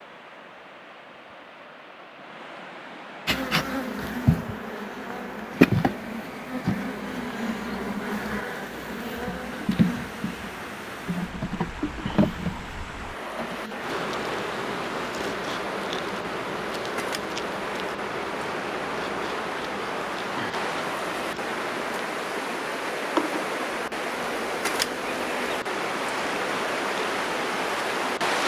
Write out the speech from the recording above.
(no speech)